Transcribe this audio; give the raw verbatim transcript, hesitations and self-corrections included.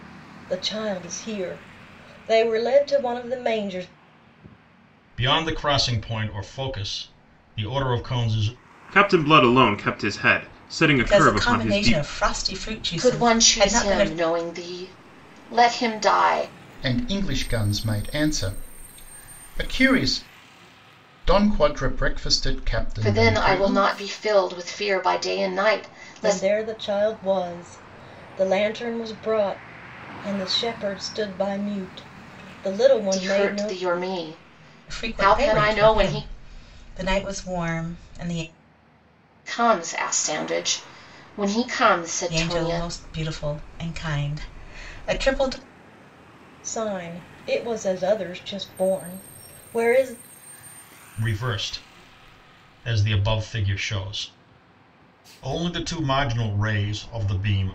The child is here. They were led to one of the mangers. Beyond the crossing point or focus, the order of cones is... Captain Blood alone kept his head, setting a curve upon his deep... There's a combination of frosty fruit juice. Could one choose him, been... knowing thee? Let him die. And English guns made answer. But curious, Don Quadra breakfasted Captain... For then I will not be filled with fear by day and night, lest... And there the child was. The lantern was brought, and the shepherd stood by mute. The little one made hurt no... thee or me. How can I know when he... The night was warm, and the... Comes, asked Sandridge. When he comes, said Tonia. The angel most beautiful and kind. A tripled... Sign. It was as others just born. Where is... Reversed, as the above figure shows. Only the two marginal rays of the beam